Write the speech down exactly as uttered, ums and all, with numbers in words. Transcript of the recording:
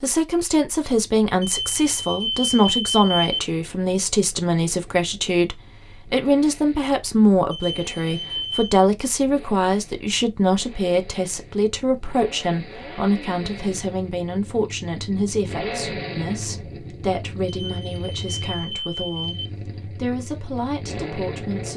The circumstance of his being unsuccessful does not exonerate you from these testimonies of gratitude. It renders them perhaps more obligatory, for delicacy requires that you should not appear tacitly to reproach him on account of his having been unfortunate in his efforts, miss, that ready money which is current withal. There is a polite deportment